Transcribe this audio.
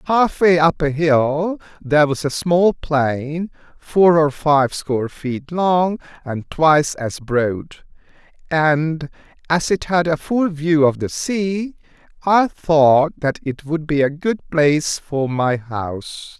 Halfway up a hill, there was a small plain, 4 or 5 score feet long and twice as broad. And as it had a full view of the sea, I thought that it would be a good place for my house.